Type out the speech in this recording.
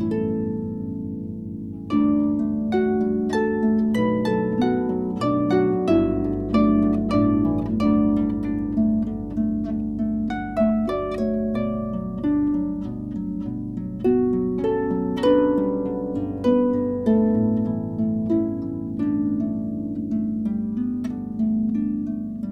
(no speech)